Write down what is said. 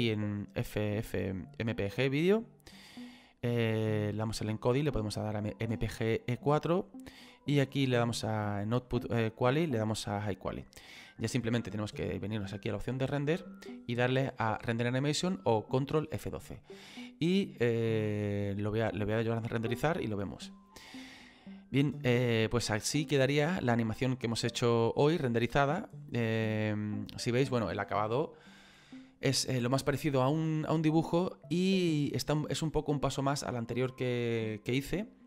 en FFmpeg video. Le damos el encoding, le podemos dar a MPG-E4 y aquí le damos a en Output Quality, le damos a High Quality. Ya simplemente tenemos que venirnos aquí a la opción de render y darle a Render Animation o Control F12 y le voy a ayudar a renderizar y lo vemos. Bien, pues así quedaría la animación que hemos hecho hoy renderizada. Si veis, bueno, el acabado es lo más parecido a un dibujo y es un poco un paso más al anterior que hice.